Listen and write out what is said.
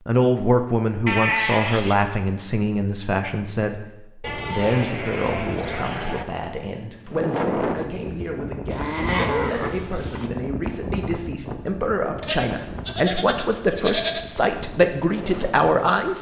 An old workwoman who once saw her laughing and singing in this fashion said, "There's a girl who will come to a bad end." Wednesday, I came here with a guest who had met a person than a recently deceased Emperor of China. And what was the first sight that greeted our eyes?